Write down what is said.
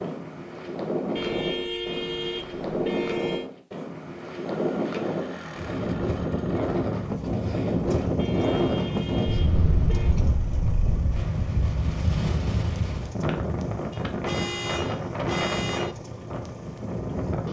(no speech)